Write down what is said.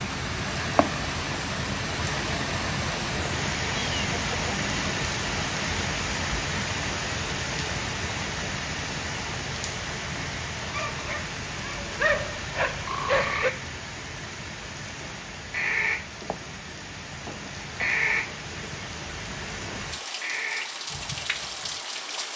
(no speech)